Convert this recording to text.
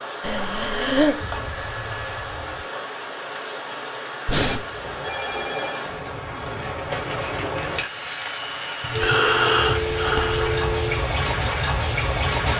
(no speech)